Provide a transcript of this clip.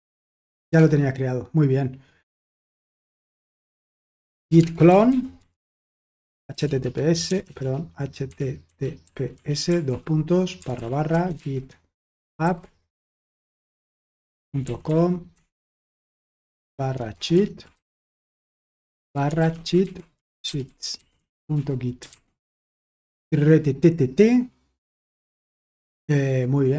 Ya lo tenía creado. Muy bien. Git clone. https github.com/cheats.git. Muy bien.